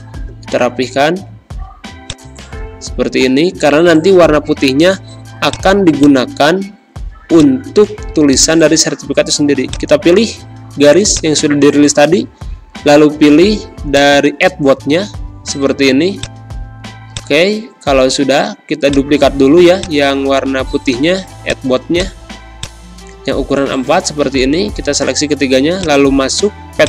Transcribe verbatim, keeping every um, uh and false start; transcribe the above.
Kita rapihkan seperti ini, karena nanti warna putihnya akan digunakan untuk tulisan dari sertifikat itu sendiri. Kita pilih garis yang sudah dirilis tadi, lalu pilih dari add board-nya seperti ini. Oke, kalau sudah, kita duplikat dulu ya yang warna putihnya, add board-nya yang ukuran empat seperti ini. Kita seleksi ketiganya, lalu masuk pad